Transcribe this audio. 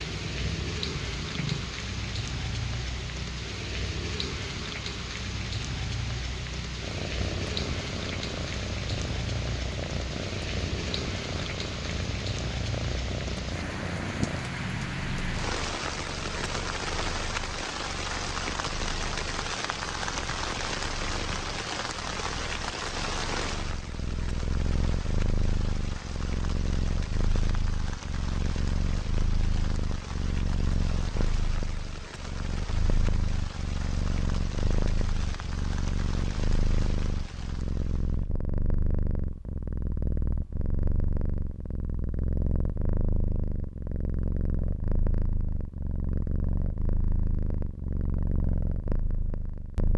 (no speech)